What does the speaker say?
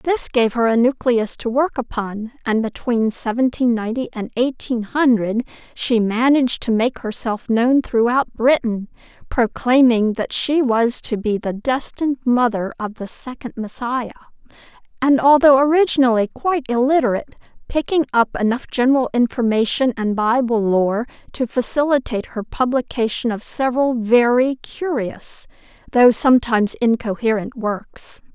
This gave her a nucleus to work upon, and between 1790 and 1800 she managed to make herself known throughout Britain, proclaiming that she was to be the destined mother of the second Messiah. And although originally quite illiterate, picking up enough general information and Bible lore to facilitate her publication of several very curious, though sometimes incoherent works.